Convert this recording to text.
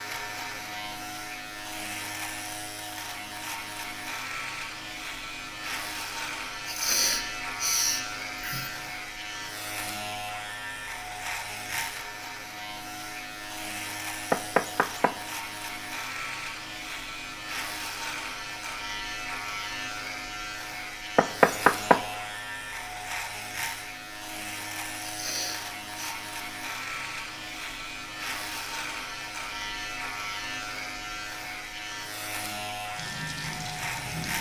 (no speech)